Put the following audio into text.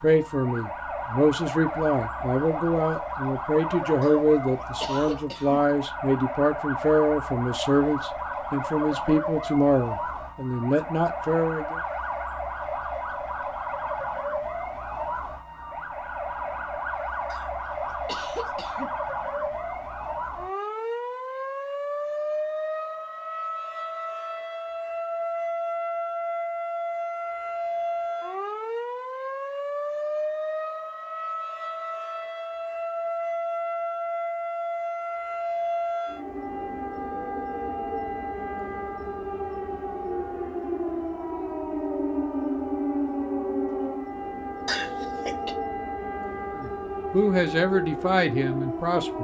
Pray for me." Moses replied, "I will go out and will pray to Jehovah that the swarms of flies may depart from Pharaoh, from his servants, and from his people tomorrow, and then let not Pharaoh again." Who has ever defied him and prospered?